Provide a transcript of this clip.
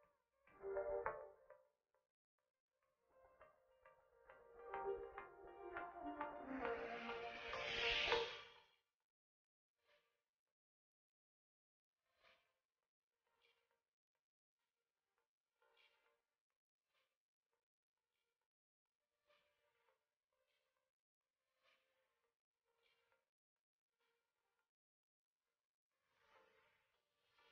(no speech)